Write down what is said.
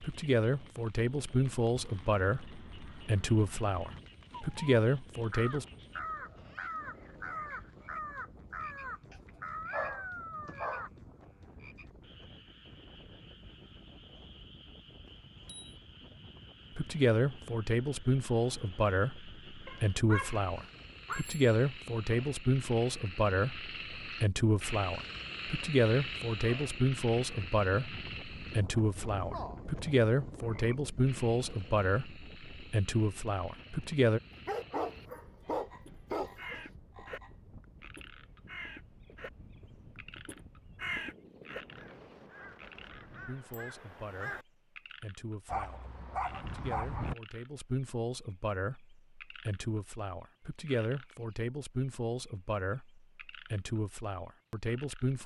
Cook together 4 tablespoonfuls of butter and 2 of flour. Cook together 4 tablespoons. Cook together 4 tablespoonfuls of butter and 2 of flour. Cook together 4 tablespoonfuls of butter and 2 of flour. Cook together 4 tablespoonfuls of butter and 2 of flour. Cook together 4 tablespoonfuls of butter and 2 of flour. Cook together. Spoonfuls of butter and 2 of flour. Cook together 4 tablespoonfuls of butter and 2 of flour. Cook together 4 tablespoonfuls of butter and 2 of flour. 4 tablespoonfuls